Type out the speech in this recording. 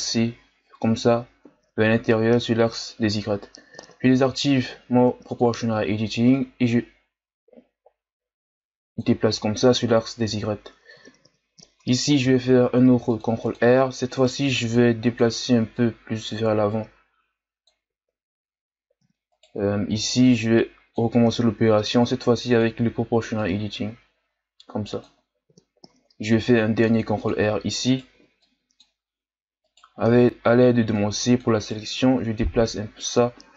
C, comme ça, vers l'intérieur sur l'axe des Y. Je désactive mon proportional editing et je déplace comme ça sur l'axe des Y. Ici, je vais faire un autre CTRL R. Cette fois-ci, je vais déplacer un peu plus vers l'avant. Ici, je vais recommencer l'opération, cette fois-ci avec le proportional editing. Comme ça. Je vais faire un dernier CTRL R ici. À l'aide de mon C pour la sélection, je déplace un peu ça